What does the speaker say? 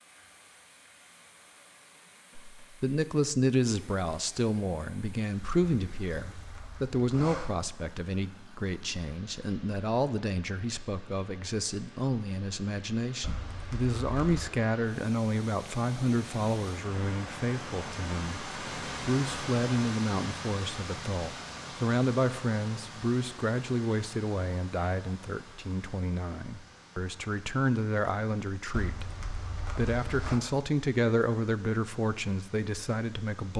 But Nicholas knitted his brow still more and began proving to Pierre that there was no prospect of any great change, and that all the danger he spoke of existed only in his imagination. With his army scattered and only about 500 followers remaining faithful to him, Bruce fled into the mountain forest of Athol. Surrounded by friends, Bruce gradually wasted away and died in 1329. To return to their island retreat. But after consulting together over their bitter fortunes, they decided to make a